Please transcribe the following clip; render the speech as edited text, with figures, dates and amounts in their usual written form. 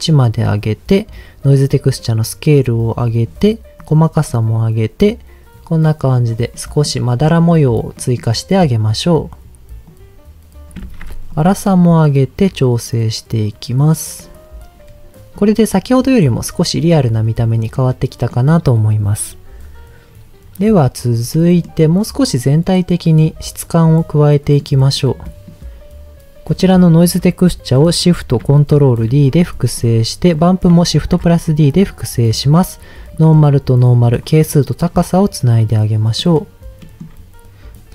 ちまで上げて、ノイズテクスチャのスケールを上げて、細かさも上げて、こんな感じで少しまだら模様を追加してあげましょう。粗さも上げて調整していきます。これで先ほどよりも少しリアルな見た目に変わってきたかなと思います。では続いてもう少し全体的に質感を加えていきましょう。こちらのノイズテクスチャをシフトコントロール D で複製して、バンプもシフトプラス D で複製します。ノーマルとノーマル、係数と高さをつないであげましょう。